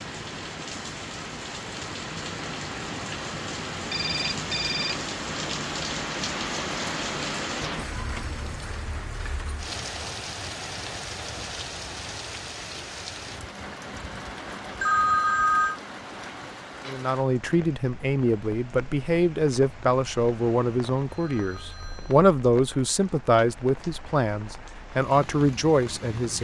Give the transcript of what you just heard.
Not only treated him amiably, but behaved as if Balashov were one of his own courtiers, one of those who sympathized with his plans and ought to rejoice at his